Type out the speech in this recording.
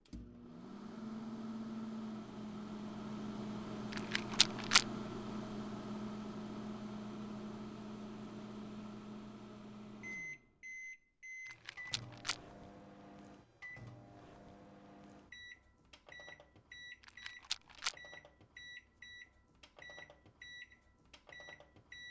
(no speech)